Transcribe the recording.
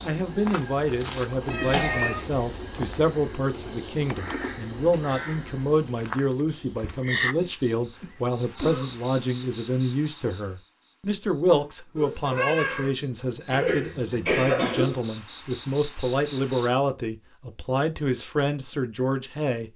I have been invited, or have invited myself, to several parts of the kingdom, and will not incommode my dear Lucy by coming to Lichfield while her present lodging is of any use to her. Mr. Wilkes, who upon all occasions has acted as a private gentleman with most polite liberality, applied to his friend Sir George Hay,